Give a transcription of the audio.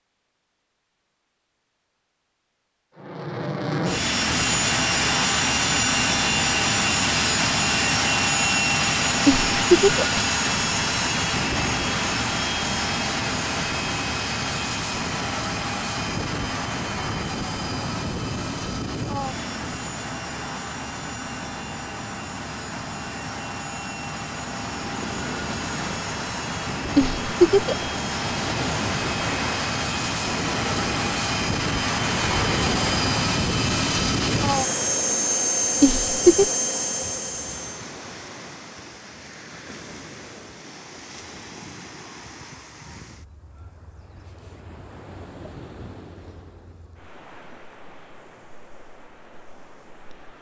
Oh, oh,